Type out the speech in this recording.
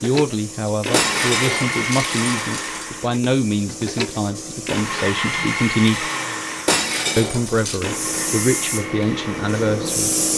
The orderly, however, thought listening to his much amusement was by no means disinclined for the conversation to be continued. Open breviary, the ritual of the ancient anniversary.